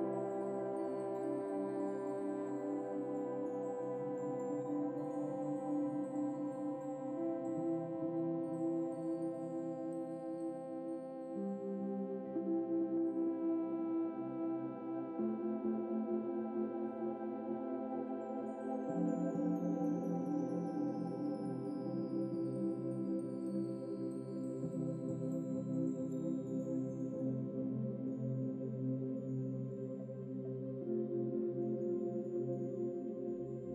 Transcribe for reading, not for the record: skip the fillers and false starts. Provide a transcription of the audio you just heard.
(no speech)